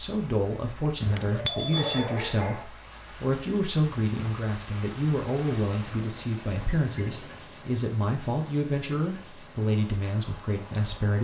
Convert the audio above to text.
so dull a fortune hunter that you deceived yourself, or if you were so greedy and grasping that you were only willing to be deceived by appearances, is it my fault, you adventurer? The lady demands with great asperity.